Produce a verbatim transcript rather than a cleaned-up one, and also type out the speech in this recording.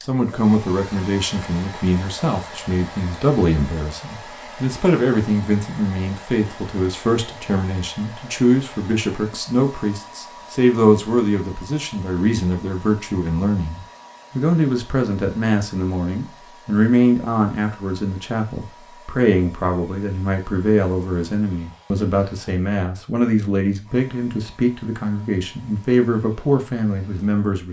Some would come with a recommendation from the Queen herself, which made things doubly embarrassing. And in spite of everything, Vincent remained faithful to his first determination to choose for bishoprics no priests save those worthy of the position by reason of their virtue and learning. Gondy was present at Mass in the morning, and remained on afterwards in the chapel, praying, probably, that he might prevail over his enemy. Was about to say Mass, one of these ladies begged him to speak to the congregation in favor of a poor family whose members were